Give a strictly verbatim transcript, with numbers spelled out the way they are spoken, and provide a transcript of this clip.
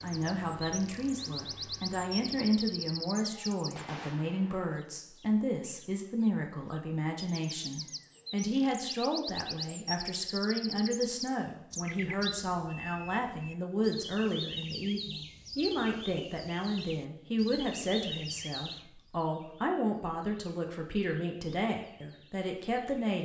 I know how budding trees look, and I enter into the amorous joy of the mating birds, and this is the miracle of imagination." And he had strolled that way after scurrying under the snow, when he heard Solomon Owl laughing in the woods earlier in the evening. You might think that now and then he would have said to himself, "Oh, I won't bother to look for Peter Mink today," but it kept the native